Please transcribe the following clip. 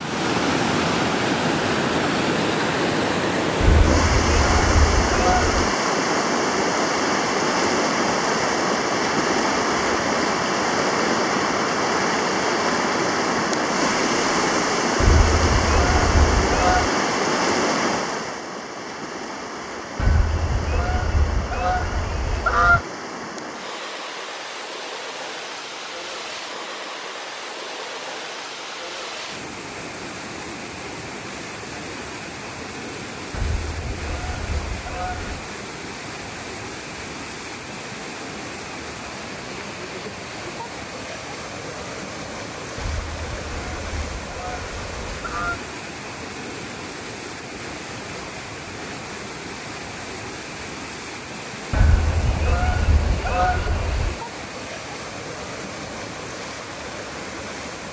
(no speech)